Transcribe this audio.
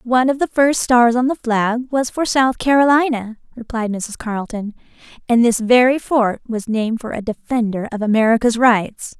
"One of the first stars on the flag was for South Carolina," replied Mrs. Carleton, "and this very fort was named for a defender of America's rights."